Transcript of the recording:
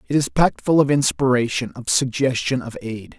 It is packed full of inspiration, of suggestion, of aid.